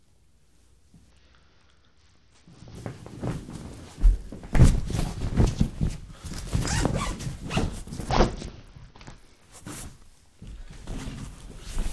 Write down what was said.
(no speech)